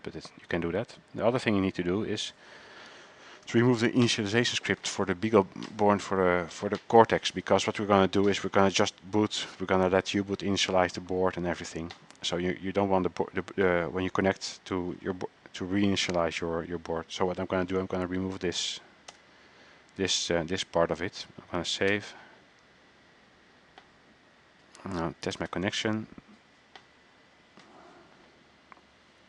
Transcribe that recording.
but you can do that. The other thing you need to do is to remove the initialization script for the BeagleBorn for the Cortex, because what we're going to do is we're going to just boot. We're going to let U-Boot initialize the board and everything. So you don't want when you connect to your to reinitialize your board. So what I'm going to do, I'm going to remove this part of it. I'm going to save. Now test my connection.